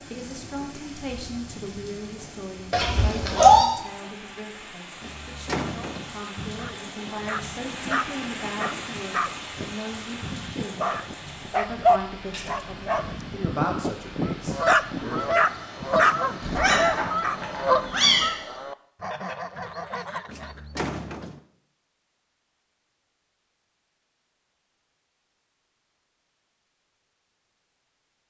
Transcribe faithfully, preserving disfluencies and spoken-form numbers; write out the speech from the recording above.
It is a strong temptation to the weary historian to throw forth a tale with a verse basis that shall help Tom feel that he can dive so deeply in the bowels of the earth that no youthful schooner will ever find a vestige of it. Think about such a piece.